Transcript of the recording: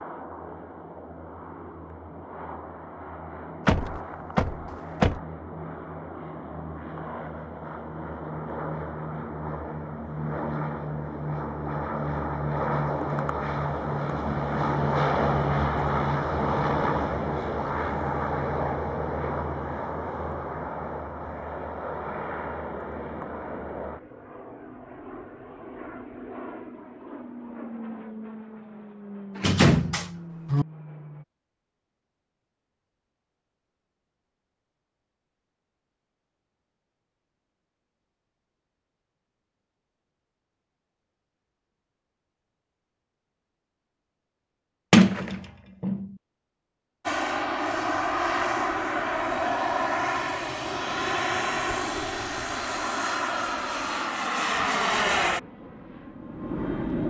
(no speech)